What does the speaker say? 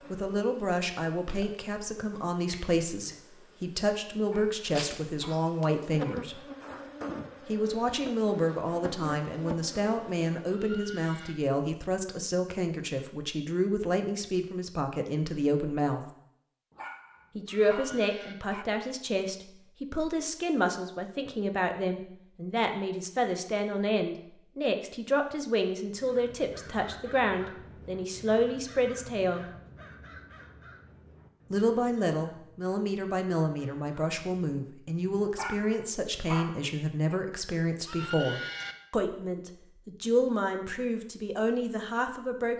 With a little brush, I will paint capsicum on these places. He touched Milburgh's chest with his long white fingers. He was watching Milburgh all the time, and when the stout man opened his mouth to yell, he thrust a silk handkerchief, which he drew with lightning speed from his pocket, into the open mouth. He drew up his neck and puffed out his chest. He pulled his skin muscles by thinking about them, and that made his feathers stand on end. Next, he dropped his wings until their tips touched the ground. Then he slowly spread his tail. Little by little, millimeter by millimeter, my brush will move, and you will experience such pain as you have never experienced before. Appointment. The jewel mine proved to be only the half of a broken